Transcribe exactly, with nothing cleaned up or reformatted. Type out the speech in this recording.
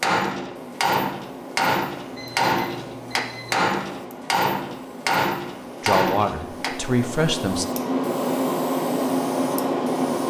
Draw water to refresh themselves.